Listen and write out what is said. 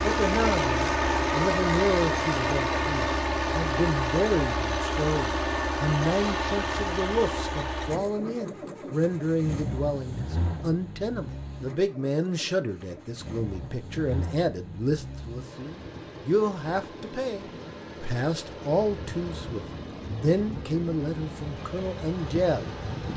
What the hell? I never knew she had been buried in stone, and 9/10 of the roofs had fallen in, rendering the dwellings untenable. The big man shuddered at this gloomy picture, and added listlessly, "You'll have to pay." It passed all too swiftly. Then came a letter from Colonel Angeli.